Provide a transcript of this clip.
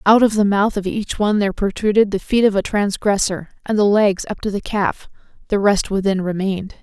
Out of the mouth of each one there protruded the feet of a transgressor, and the legs up to the calf. The rest within remained.